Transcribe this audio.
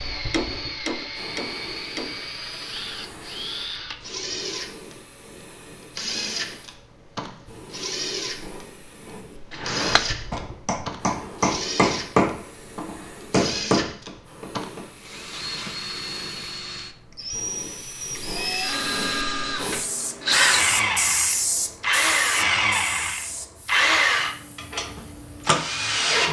(no speech)